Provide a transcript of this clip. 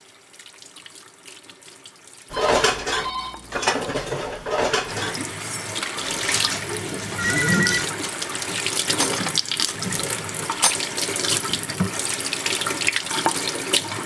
(no speech)